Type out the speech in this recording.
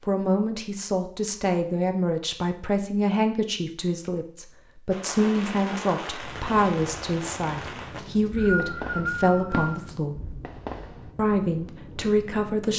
For a moment he sought to stay the hemorrhage by pressing a handkerchief to his lips, but soon his hand dropped powerless to his side; he reeled and fell upon the floor. Striving to recover the